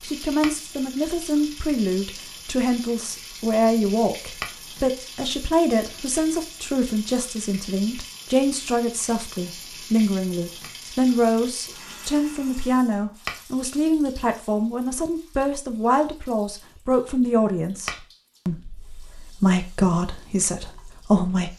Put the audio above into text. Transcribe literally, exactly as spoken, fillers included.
She commenced the magnificent prelude to Handel's Where'er You Walk. But as she played it, her sense of truth and justice intervened. Jane struck it softly, lingeringly, then rose, turned from the piano, and was leaving the platform when a sudden burst of wild applause broke from the audience. "My God," he said. "Oh my